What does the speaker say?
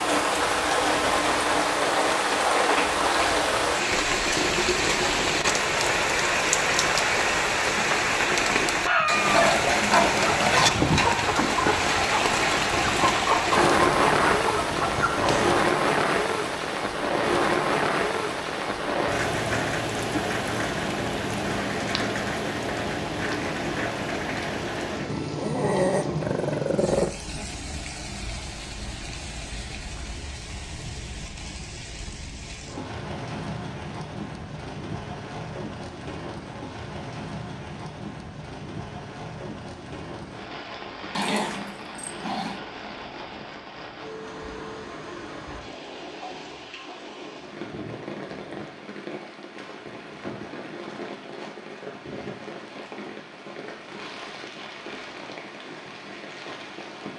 (no speech)